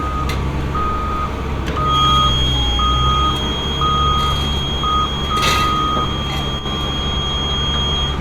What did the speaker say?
(no speech)